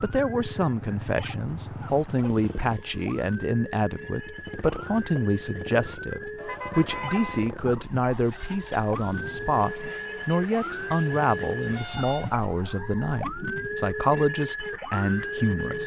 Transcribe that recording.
But there were some confessions, haltingly patchy and inadequate, but hauntingly suggestive, which Deasy could neither piece out on the spot, nor yet unravel in the small hours of the night. Psychologist and humorist.